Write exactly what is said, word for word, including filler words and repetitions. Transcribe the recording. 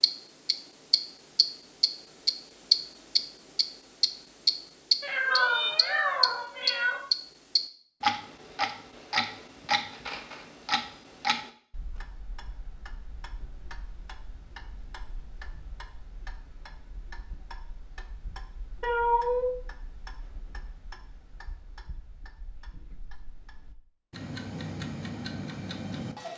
(no speech)